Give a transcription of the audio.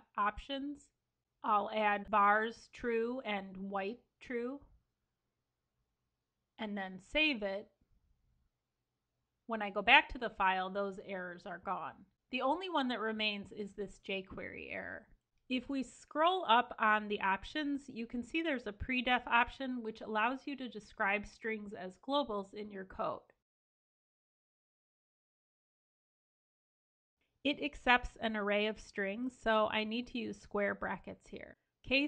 options. I'll add bars true and white true, and then save it. When I go back to the file, those errors are gone. The only one that remains is this jQuery error. If we scroll up on the options, you can see there's a pre-def option which allows you to describe strings as globals in your code. It accepts an array of strings, so I need to use square brackets here. Case